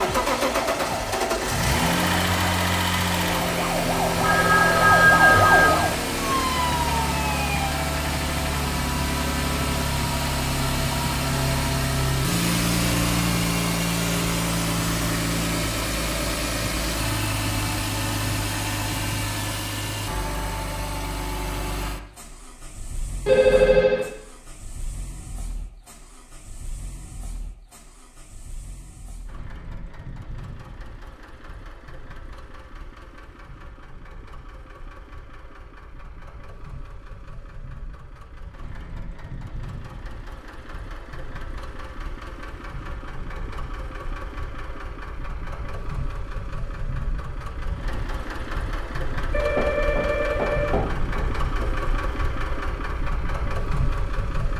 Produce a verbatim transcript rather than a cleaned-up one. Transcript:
(no speech)